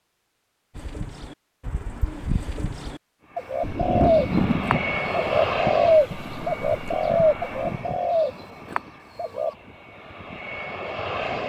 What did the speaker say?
(no speech)